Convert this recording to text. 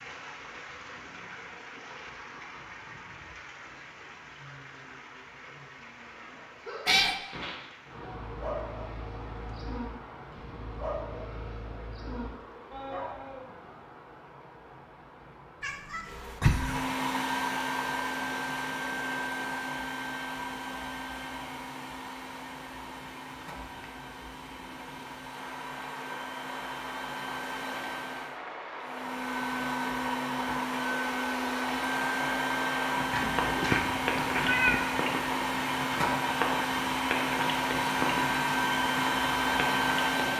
(no speech)